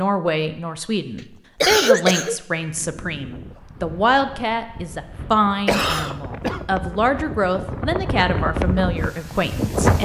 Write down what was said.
Norway nor Sweden. There the lynx reigns supreme. The wildcat is a fine animal, of larger growth than the cat of our familiar acquaintance.